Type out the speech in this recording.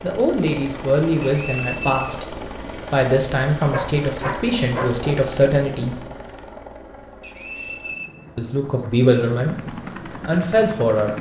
The old lady's worldly wisdom had passed, by this time, from a state of suspicion to a state of certainty. His look of bewilderment and felt for her.